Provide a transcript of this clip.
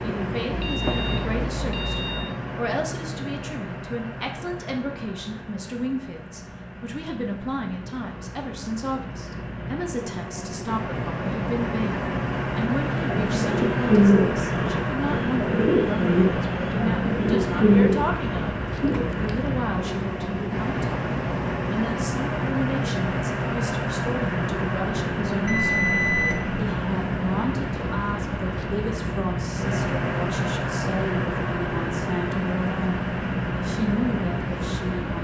Either bathing is one of the greatest service to her, or else it is to be attributed to an excellent embrocation of Mr. Wingfield's, which we have been applying at times ever since August." Emma's attempts to stop her father had been vain, and when he had reached such a point as this, she could not wonder what her brother in law was blurting out. "'Tis not mere talking of." For a little while she hoped he would not talk, and that some rumination might suffice to restore him to the relish of his own sermon. "He had wanted to ask the biggest Fran's sister what she should say if any one sang to her alone. She knew that if she